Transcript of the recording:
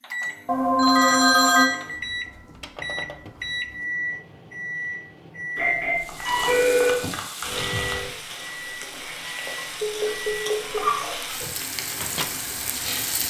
(no speech)